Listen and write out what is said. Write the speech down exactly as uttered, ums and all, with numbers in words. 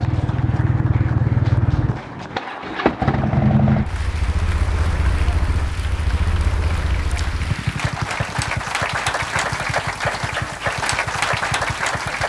(no speech)